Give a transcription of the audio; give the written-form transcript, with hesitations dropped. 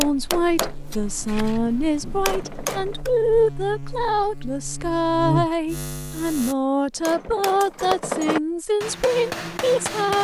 dawn's white, the sun is bright, and blue the cloudless sky. I'm not a bird that sings in spring, it's